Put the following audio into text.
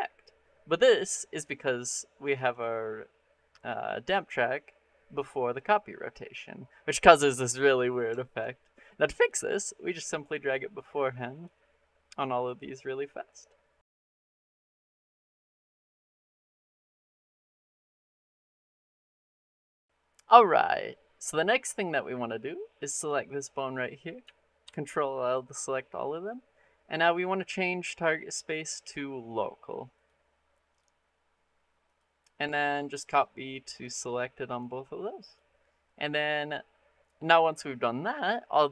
But this is because we have our damp track before the copy rotation, which causes this really weird effect. Now to fix this, we just simply drag it beforehand on all of these really fast. Alright, so the next thing that we want to do is select this bone right here, Control L to select all of them, and now we want to change target space to local. And then just copy to select it on both of those. And then, now once we've done that, all